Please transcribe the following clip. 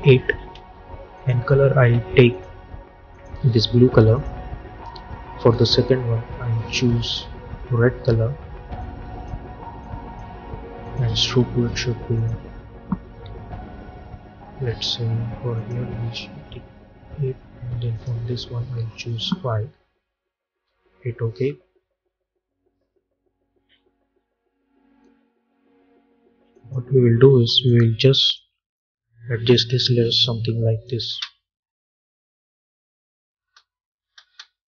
8, and color I take this blue color. For the second one I choose red color, and stroke width should be, let's say for here we should take 8, and then from this one I'll choose 5. Hit OK. What we will do is we will just adjust this layer something like this.